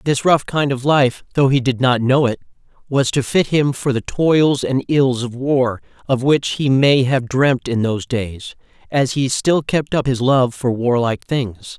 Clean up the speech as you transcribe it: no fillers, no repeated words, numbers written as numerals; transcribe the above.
This rough kind of life, though he did not know it, was to fit him for the toils and ills of war, of which he may have dreamt in those days, as he still kept up his love for warlike things.